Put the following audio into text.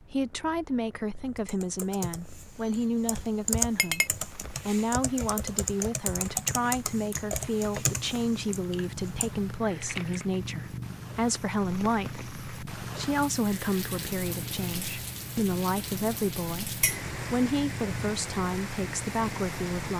He had tried to make her think of him as a man when he knew nothing of manhood, and now he wanted to be with her and to try to make her feel the change he believed had taken place in his nature. As for Helen White, she also had come to a period of change in the life of every boy, when he, for the first time, takes the backward view of life.